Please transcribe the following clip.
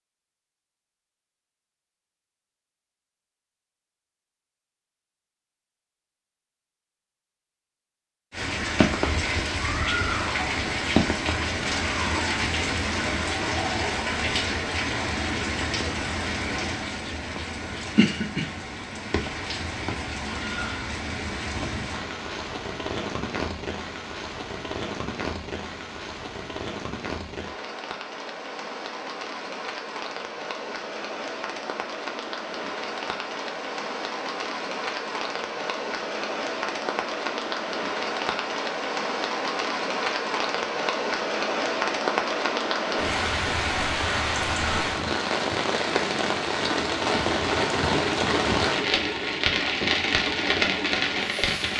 (no speech)